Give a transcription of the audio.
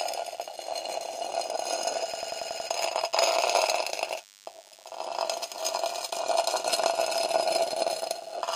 (no speech)